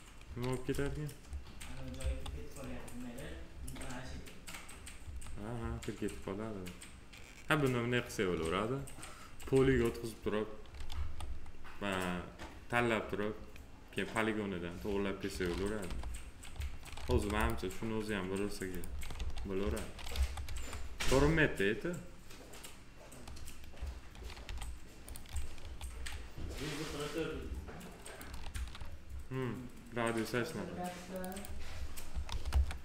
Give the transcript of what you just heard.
Nima olib ketarkan? Joyi ketib qolyapti, mayli. Mana shu. Ha, ketib qoladi. Ha, buni bunday qilsa bo'laveradi. Poliga o'tkazib turib, va tanlab turib, keyin poligonidan to'g'rilab kelsa bo'laveradi. O'zi menimcha shuni o'zi ham bilsa kerak. Bo'laveradi. Ko'rinmayapti eti. Radius açmadım.